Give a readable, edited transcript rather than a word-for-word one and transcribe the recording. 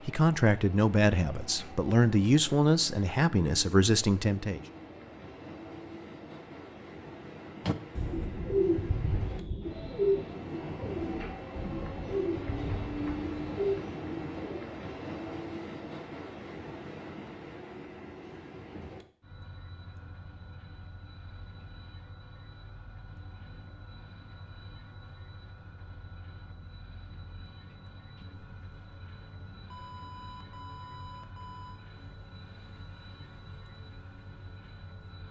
He contracted no bad habits, but learned the usefulness and happiness of resisting temptation.